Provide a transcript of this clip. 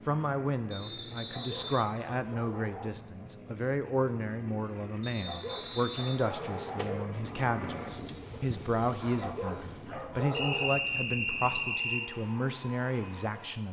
From my window I could descry, at no great distance, a very ordinary mortal of a man, working industriously among his cabbages. His brow he is a thinker, but his intellect had been prostituted to a mercenary exaction